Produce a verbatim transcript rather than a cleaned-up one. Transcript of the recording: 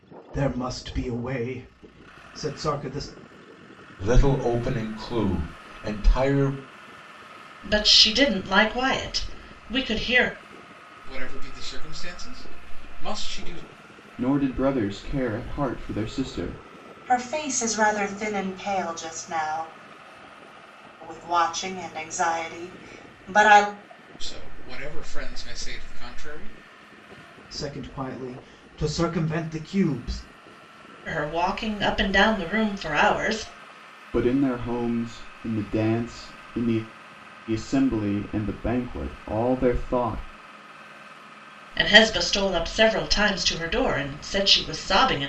There must be a way, said Sarka. This little opening clue, entire... But she didn't like Wyatt. We could hear... Whatever be the circumstances, must she do... Nor did brothers care at heart for their sister. Her face is rather thin and pale just now, with watching and anxiety, but I... So, whatever friends may say to the contrary? Second quietly, to circumvent the cubes. Her walking up and down the room for hours. But in their homes, in the dance, in the, the assembly and the banquet, all their thought. And Hesba stole up several times to her door and said she was sobbing